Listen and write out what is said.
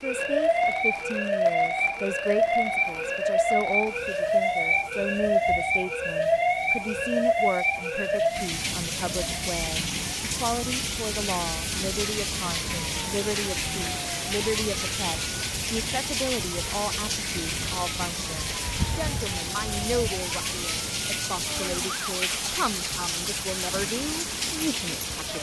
For a space of 15 years, those great principles which are so old for the thinker, so new for the statesman, could be seen at work in perfect peace on the public square. Equality before the law, liberty of conscience, liberty of speech, liberty of the press, the accessibility of all aptitudes, all functions. Gentlemen, my noble ruffians, expostulated Kidd. Come, this will never do. You can catch a